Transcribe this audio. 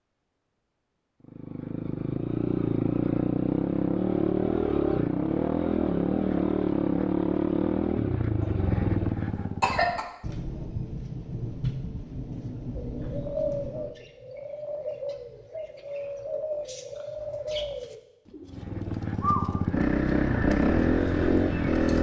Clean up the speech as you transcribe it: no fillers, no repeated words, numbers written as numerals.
(no speech)